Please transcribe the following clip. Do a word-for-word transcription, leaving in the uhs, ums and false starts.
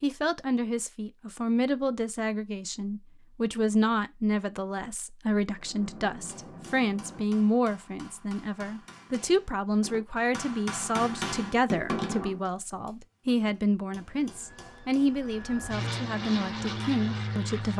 He felt under his feet a formidable disaggregation, which was not, nevertheless, a reduction to dust, France being more France than ever. The two problems required to be solved together to be well solved. He had been born a prince, and he believed himself to have been elected king, which it divided.